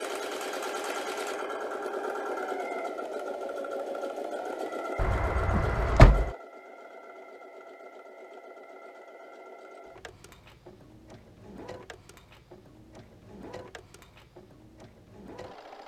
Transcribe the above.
(no speech)